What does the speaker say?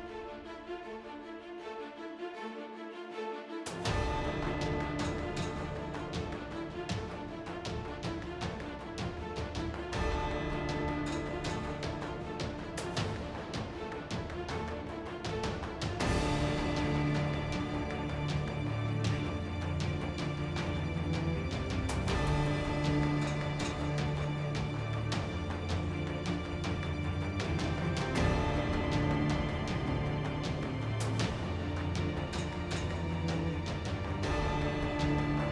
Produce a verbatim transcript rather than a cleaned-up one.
(no speech)